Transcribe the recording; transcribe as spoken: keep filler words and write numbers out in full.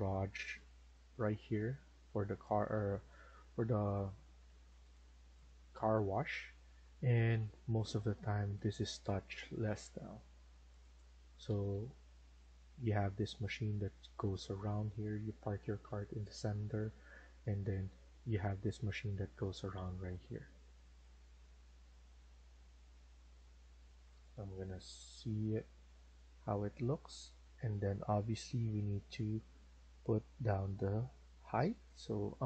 garage right here for the car or for the car wash, and most of the time this is touchless now. So you have this machine that goes around here, you park your cart in the center, and then you have this machine that goes around right here. I'm gonna see it, how it looks, and then obviously we need to put down the height. So